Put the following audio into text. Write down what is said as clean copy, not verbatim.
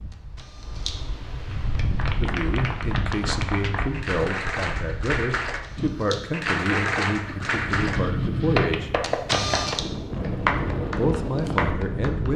The view, in case of being compelled to contact weather, to part company at any particular part of the voyage. Both my father and